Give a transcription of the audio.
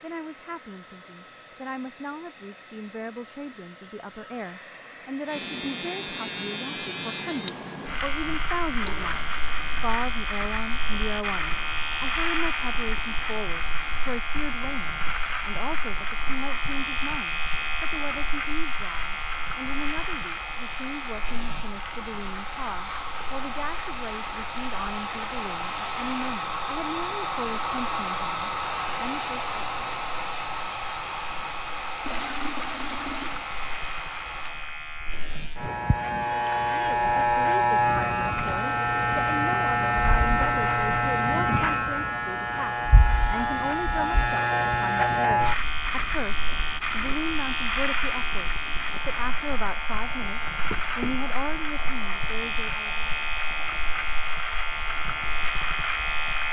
Then I was happy in thinking that I must now have reached the invariable trade winds of the upper air, and that I should be very possibly wafted for hundreds, or even thousands of miles, far from Erewhon and the Irwine. I hurried my preparations forward, for I feared rain, and also that the king might change his mind. But the weather continued dry, and in another week the chains workmen had finished the ballooning car, while the gas was ready to be turned on into the balloon at any moment. I had nearly a fuller's pension in hand. Then the first whistle. Vertically upward, but after about 5 minutes, when we had already attained very great elevation,